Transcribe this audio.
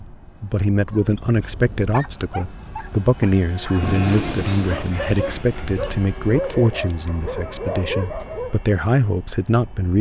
But he met with an unexpected obstacle. The buccaneers who had enlisted under him had expected to make great fortunes in this expedition, but their high hopes had not been